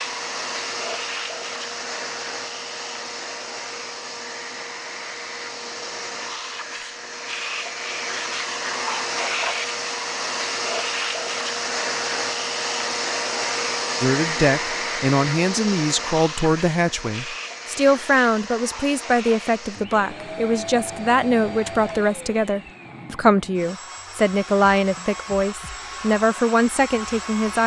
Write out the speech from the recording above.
Deserted deck, and on hands and knees crawled toward the hatchway. Steele frowned, but was pleased by the effect of the black. It was just that note which brought the rest together. "I've come to you," said Nikolai in a thick voice, never for 1 second taking his eyes